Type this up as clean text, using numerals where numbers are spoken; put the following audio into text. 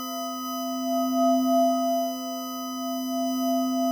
(no speech)